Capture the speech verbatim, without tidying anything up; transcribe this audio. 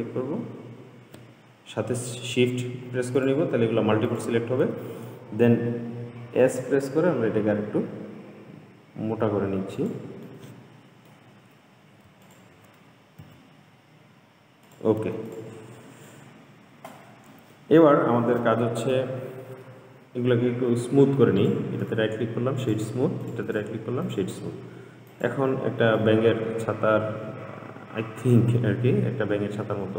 করব, সাথে shift press করে নিব, তাহলে এগুলো মাল্টিপল সিলেক্ট হবে। দেন এস প্রেস করে আমরা এটাকে আরেকটু মোটা করে নিচ্ছি। ওকে, এবার আমাদের কাজ হচ্ছে এগুলোকে একটু স্মুথ করে নিই। এটাতে রাইট ক্লিক করলাম, শেড স্মুথ, এটাতে রাইট ক্লিক করলাম, শেড স্মুথ। এখন একটা ব্যাঙের ছাতার আই থিঙ্ক আর কি একটা ব্যাঙের ছাতার মতো